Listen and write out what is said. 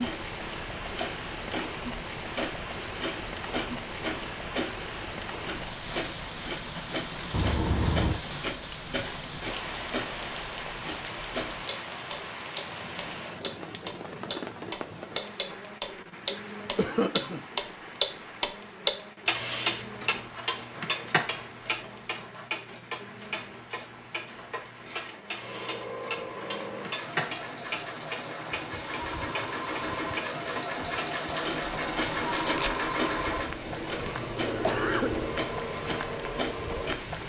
(no speech)